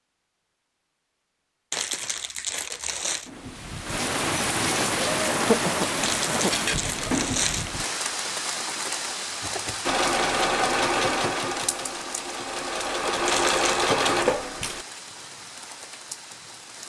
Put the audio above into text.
(no speech)